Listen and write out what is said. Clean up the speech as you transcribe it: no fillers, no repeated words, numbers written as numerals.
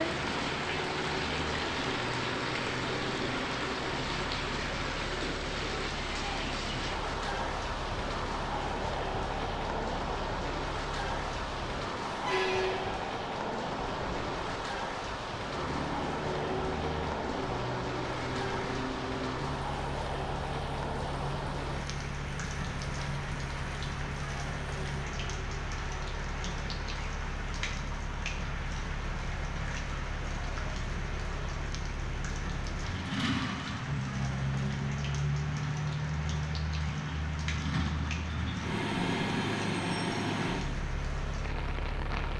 (no speech)